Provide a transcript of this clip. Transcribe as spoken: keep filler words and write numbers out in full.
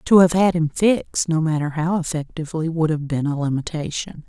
To have had him fixed, no matter how effectively, would have been a limitation.